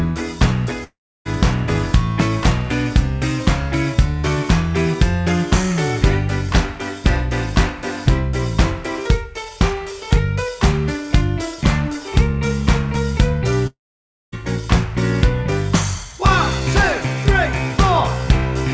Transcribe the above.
(no speech)